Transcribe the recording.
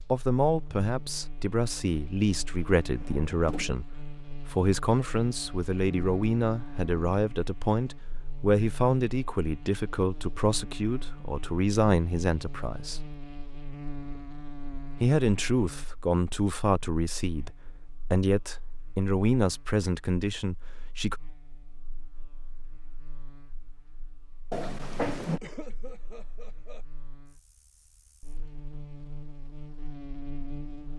Of them all, perhaps, de Bracy least regretted the interruption, for his conference with the Lady Rowena had arrived at a point where he found it equally difficult to prosecute or to resign his enterprise. He had in truth gone too far to recede, and yet, in Rowena's present condition, she could